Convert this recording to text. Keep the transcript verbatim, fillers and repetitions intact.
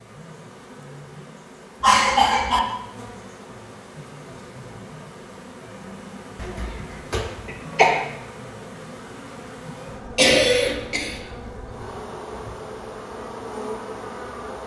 (no speech)